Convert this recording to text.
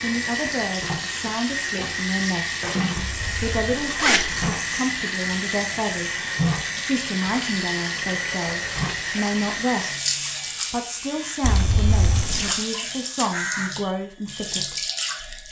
and the other bird sound asleep in their nests, with their little heads tucked comfortably under their feathers. Mr. Nightingale, they say, may not rest, but still sounds the notes of her beautiful song from grove and thicket.